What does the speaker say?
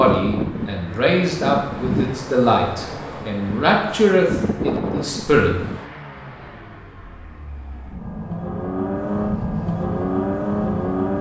body and raised up with its delight, enraptureth the spirit.